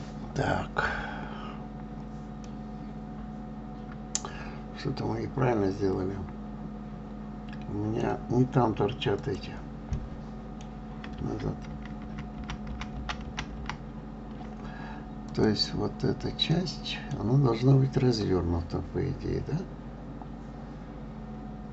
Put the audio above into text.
Так. Что-то мы неправильно сделали. У меня не там торчат эти. Назад. То есть вот эта часть, она должна быть развернута, по идее, да?